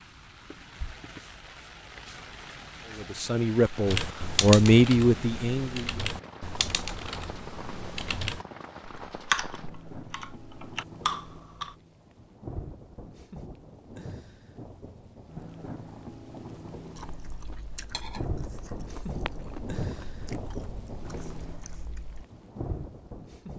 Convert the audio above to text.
with a sunny ripple, or maybe with the angry...